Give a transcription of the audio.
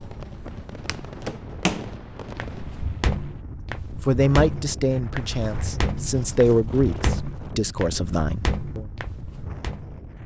For they might disdain perchance, since they were Greeks, discourse of thine.